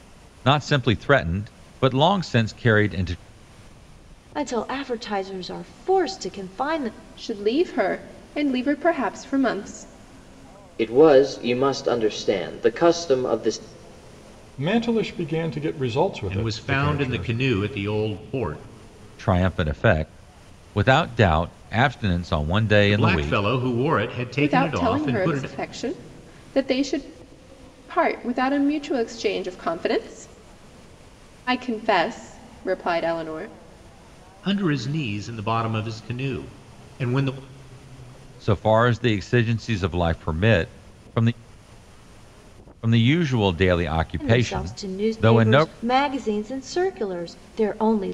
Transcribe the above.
Not simply threatened, but long since carried into... Until advertisers are forced to confine them. Should leave her, and leave her perhaps for months. It was, you must understand, the custom of this... Mantelish began to get results with it. And was found in the canoe at the old port. Triumphant effect. Without doubt, abstinence on one day in the week. The black fellow who wore it had taken it off and put it... Without telling her of his affection, that they should part without a mutual exchange of confidence? I confess, replied Eleanor. Under his knees in the bottom of his canoe. And when the... So far as the exigencies of life permit, from the usual daily occupation, though in no magazines and circulars, their only